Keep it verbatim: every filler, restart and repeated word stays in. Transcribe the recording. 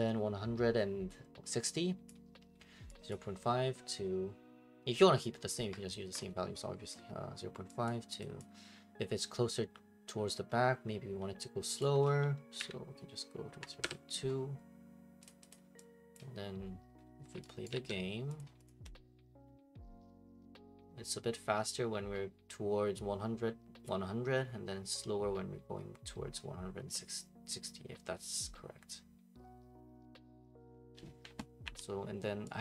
then one hundred sixty, zero point five to, if you want to keep it the same, you can just use the same values, obviously. Uh, zero point five to, if it's closer towards the back, maybe we want it to go slower, so we can just go to zero point two. And then if we play the game, it's a bit faster when we're towards one hundred, one hundred, and then slower when we're going towards one hundred sixty, if that's correct. So, and then I